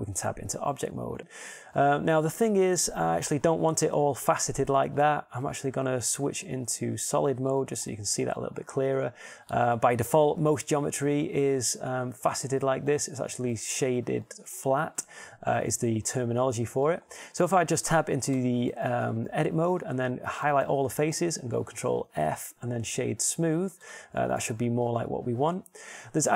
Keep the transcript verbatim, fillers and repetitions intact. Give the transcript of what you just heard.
We can tap into object mode. Uh, now the thing is, I actually don't want it all faceted like that. I'm actually going to switch into solid mode just so you can see that a little bit clearer. Uh, by default, most geometry is um, faceted like this. It's actually shaded flat uh, is the terminology for it. So if I just tap into the um, edit mode and then highlight all the faces and go control F and then shade smooth, uh, that should be more like what we want. There's